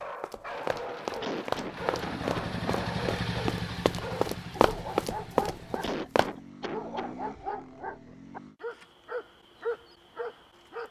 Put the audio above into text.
(no speech)